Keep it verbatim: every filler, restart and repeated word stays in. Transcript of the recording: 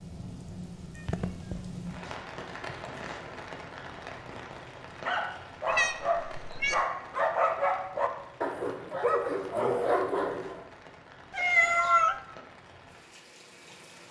(no speech)